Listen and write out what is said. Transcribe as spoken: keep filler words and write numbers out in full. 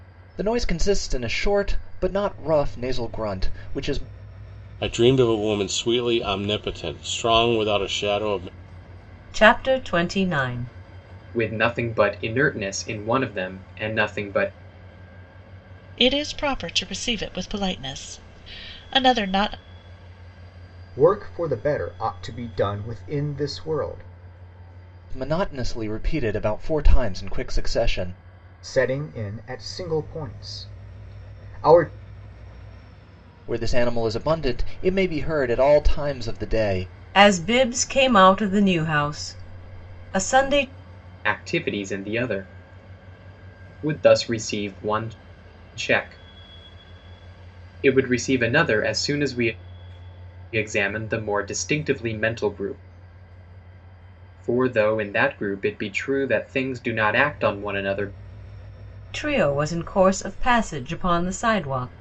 The noise consists in a short, but not rough, nasal grunt, which is... I dreamed of a woman sweetly omnipotent, strong without a shadow of... Chapter twenty-nine. With nothing but inertness in one of them, and nothing but... It is proper to receive it with politeness. Another not... Work for the better ought to be done within this world. Monotonously repeated about four times in quick succession. Setting in at single points. Our... Where this animal is abundant, it may be heard at all times of the day. As Bibbs came out of the new house, a Sunday... activities in the other, would thus receive one check. It would receive another as soon as we examined the more distinctively mental group. For though in that group it be true that things do not act on one another... Trio was in course of passage upon the sidewalk.